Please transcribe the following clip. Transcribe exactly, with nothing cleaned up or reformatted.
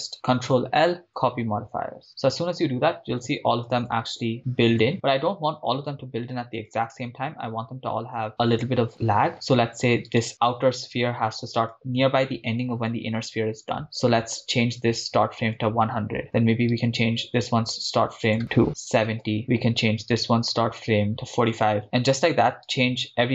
Control L, copy modifiers. So as soon as you do that, you'll see all of them actually build in, but I don't want all of them to build in at the exact same time. I want them to all have a little bit of lag. So let's say this outer sphere has to start nearby the ending of when the inner sphere is done. So let's change this start frame to one hundred. Then maybe we can change this one's start frame to seventy. We can change this one's start frame to forty-five. And just like that, change every